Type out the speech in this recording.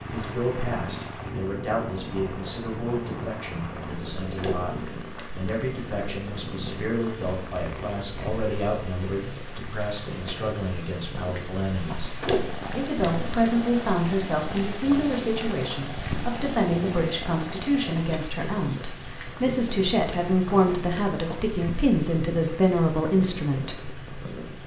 If his bill passed, there would doubtless be a considerable defection from the dissenting body, and every defection must be severely felt by a class already outnumbered, depressed, and struggling against powerful enemies. Isabel presently found herself in the singular situation of defending the British Constitution against her aunt, Mrs. Touchett having formed the habit of sticking pins into this venerable instrument.